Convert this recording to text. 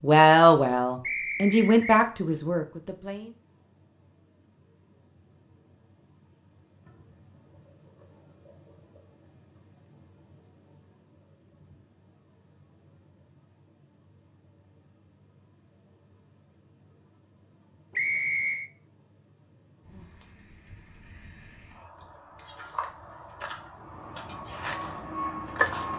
Well, well. And he went back to his work with the plain.